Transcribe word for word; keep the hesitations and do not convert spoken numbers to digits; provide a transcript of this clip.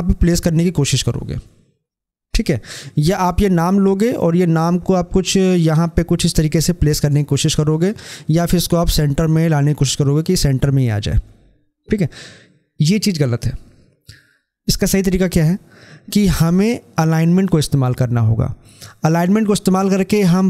पे प्लेस करने की कोशिश करोगे, ठीक है। या आप ये नाम लोगे और ये नाम को आप कुछ यहाँ पे कुछ इस तरीके से प्लेस करने की कोशिश करोगे, या फिर इसको आप सेंटर में लाने की कोशिश करोगे कि सेंटर में ही आ जाए, ठीक है। ये चीज़ गलत है। इसका सही तरीका क्या है कि हमें अलाइनमेंट को इस्तेमाल करना होगा। अलाइनमेंट को इस्तेमाल करके हम